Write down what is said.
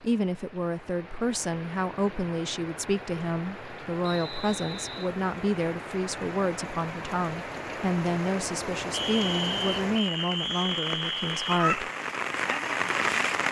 Even if it were a third person, how openly she would speak to him, the royal presence would not be there to freeze her words upon her tongue, and then no suspicious feeling would remain a moment longer in the king's heart.